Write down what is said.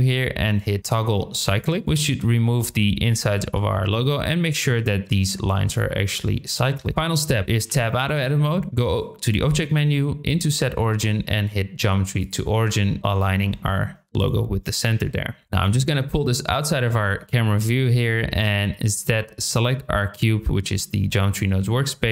here and hit toggle cyclic, which should remove the inside of our logo and make sure that these lines are actually cyclic. Final step is tab out of edit mode, go to the object menu, into set origin and hit geometry to origin, aligning our logo with the center there. Now I'm just going to pull this outside of our camera view here and instead select our cube, which is the geometry nodes workspace.